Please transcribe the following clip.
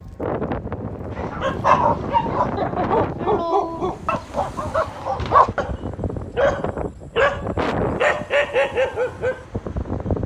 (no speech)